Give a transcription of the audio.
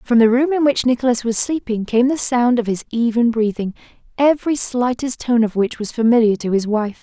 From the room in which Nicholas was sleeping came the sound of his even breathing, every slightest tone of which was familiar to his wife.